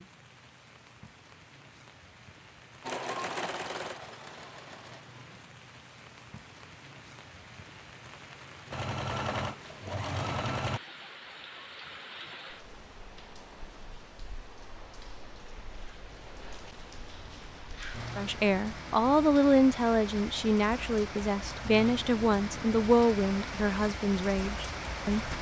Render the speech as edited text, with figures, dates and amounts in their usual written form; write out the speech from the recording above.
Fresh air, all the little intelligence she naturally possessed, vanished at once in the whirlwind of her husband's rage.